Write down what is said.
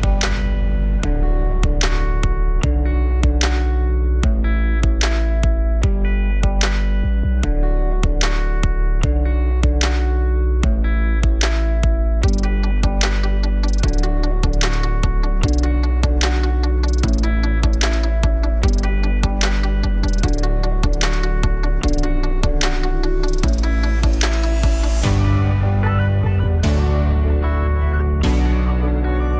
(no speech)